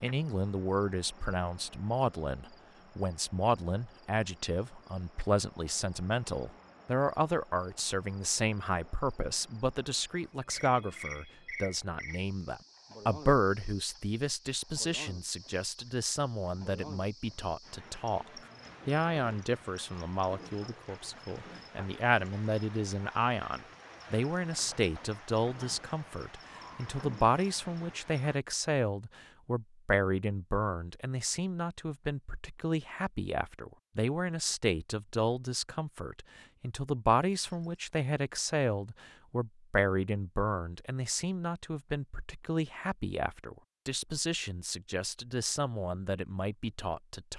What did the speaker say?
In England, the word is pronounced maudlin, whence maudlin, adjective, unpleasantly sentimental. There are other arts serving the same high purpose, but the discreet lexicographer does not name them. A bird whose thievish disposition suggested to someone that it might be taught to talk. The ion differs from the molecule, the corpuscle, and the atom in that it is an ion. They were in a state of dull discomfort until the bodies from which they had exhaled were buried and burned, and they seemed not to have been particularly happy afterward. They were in a state of dull discomfort until the bodies from which they had exhaled were buried and burned, and they seemed not to have been particularly happy afterward. Disposition suggested to someone that it might be taught to talk.